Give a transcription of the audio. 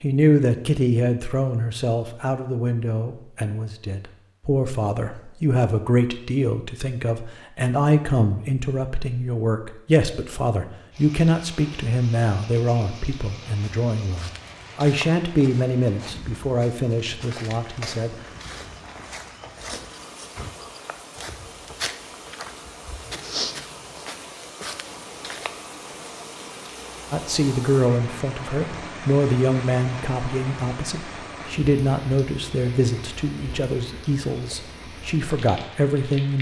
He knew that Kitty had thrown herself out of the window and was dead. Poor father, you have a great deal to think of, and I come interrupting your work. Yes, but father, you cannot speak to him now. There are people in the drawing room. I shan't be many minutes before I finish this lot, he said. Not see the girl in front of her, nor the young man copying opposite. She did not notice their visits to each other's easels. She forgot everything